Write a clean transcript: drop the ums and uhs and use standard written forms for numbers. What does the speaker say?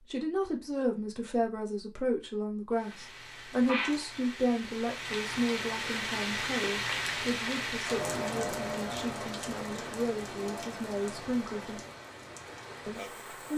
She did not observe Mr. Fairbrother's approach along the grass, and had just stooped down to lecture a small black and tan coal, with wood for six and walking in sheep and smelling at rose leaves as Mary sprinkled them.